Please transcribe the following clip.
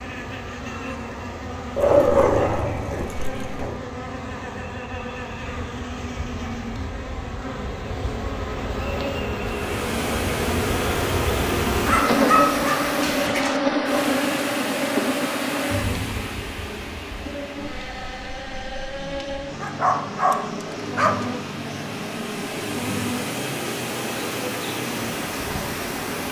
(no speech)